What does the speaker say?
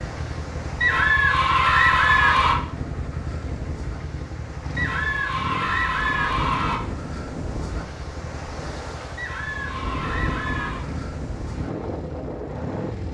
(no speech)